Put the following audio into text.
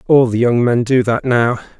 All the young men do that now.